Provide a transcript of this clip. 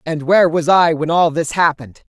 And where was I when all this happened?